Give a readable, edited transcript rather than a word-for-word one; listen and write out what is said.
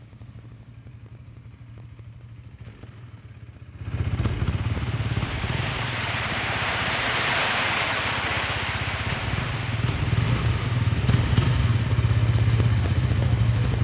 (no speech)